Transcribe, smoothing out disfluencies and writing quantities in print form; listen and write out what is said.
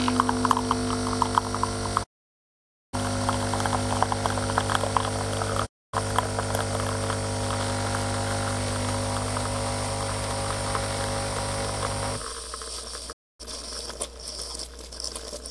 (no speech)